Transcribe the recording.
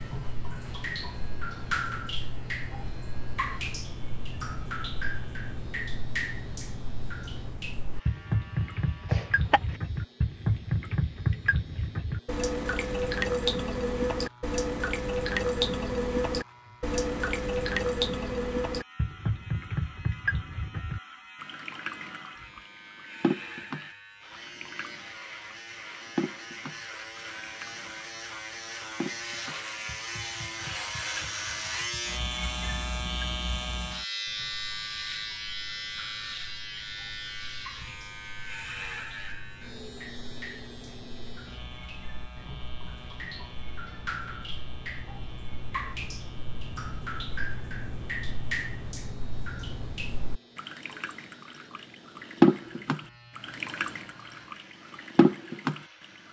(no speech)